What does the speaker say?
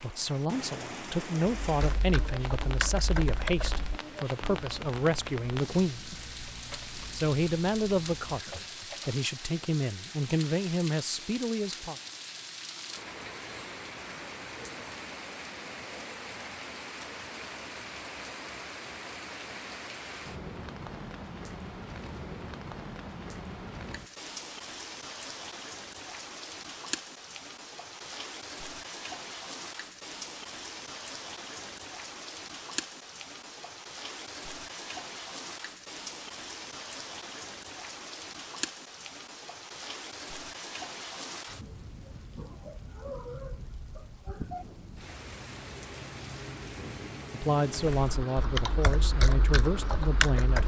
But Sir Launcelot took no thought of anything but the necessity of haste for the purpose of rescuing the queen. So he demanded of the carter that he should take him in and convey him as speedily as possible. Supplied Sir Launcelot with a horse, and they traversed the plain at